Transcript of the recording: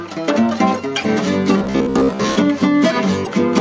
(no speech)